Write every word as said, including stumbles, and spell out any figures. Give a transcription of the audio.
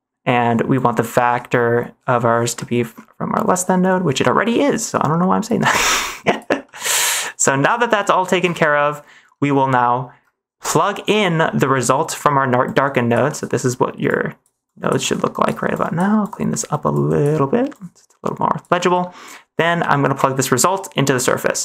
And we want the factor of ours to be from our less than node, which it already is. So I don't know why I'm saying that. So now that that's all taken care of, we will now plug in the results from our darkened node. So this is what your nodes should look like right about now. I'll clean this up a little bit. It's a little more legible. Then I'm going to plug this result into the surface.